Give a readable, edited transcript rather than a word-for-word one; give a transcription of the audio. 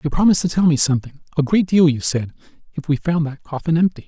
You promised to tell me something. A great deal, you said, if we found that coffin empty.